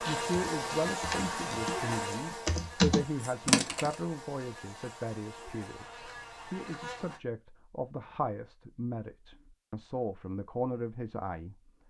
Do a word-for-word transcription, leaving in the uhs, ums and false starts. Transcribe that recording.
You see, is well acquainted with England, so that he has made several voyages at various periods. He is a subject of the highest merit. I saw from the corner of his eye